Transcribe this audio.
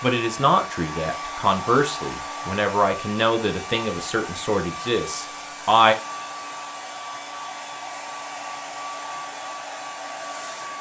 But it is not true that, conversely, whenever I can know that a thing of a certain sort exists, I